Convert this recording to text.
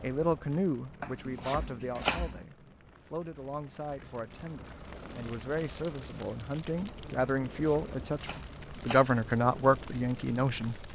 A little canoe, which we bought of the alcalde, floated alongside for a tender, and was very serviceable in hunting, gathering fuel, etc. The governor could not work the Yankee notion.